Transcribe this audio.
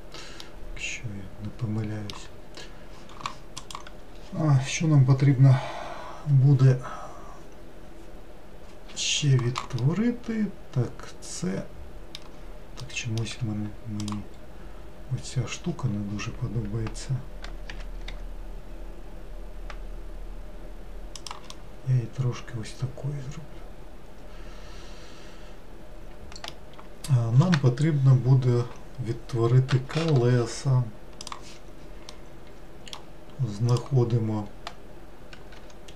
Що я не помиляюсь. Що нам потрібно буде ще відтворити? Так, це... Так, чомусь мені оця штука не дуже подобається. Я її трошки ось такою зроблю. Нам потрібно буде відтворити колеса. Знаходимо